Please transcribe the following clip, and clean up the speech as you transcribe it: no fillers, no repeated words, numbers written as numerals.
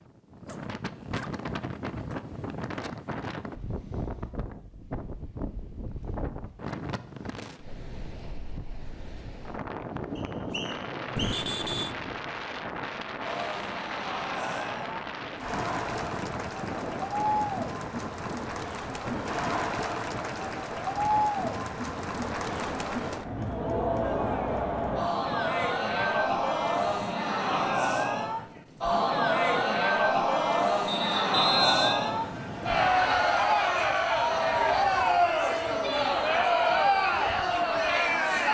(no speech)